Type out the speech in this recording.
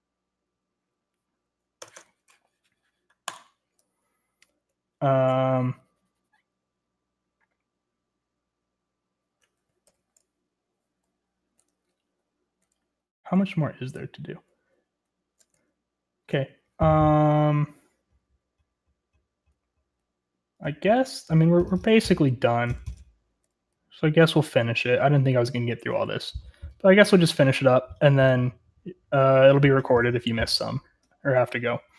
How much more is there to do? Okay. I guess, I mean, we're basically done. So I guess we'll finish it. I didn't think I was going to get through all this. But I guess we'll just finish it up, and then it'll be recorded if you miss some or have to go.